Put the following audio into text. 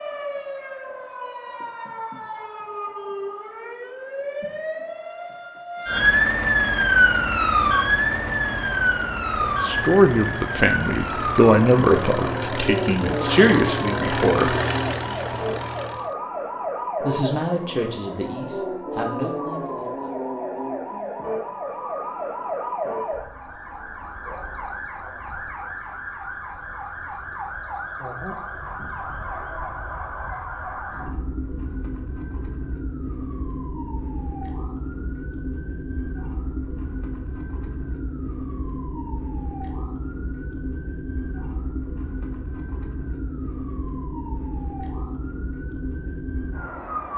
Story of the family, though I never thought of taking it seriously before. The schismatic churches of the East have no claim to these titles.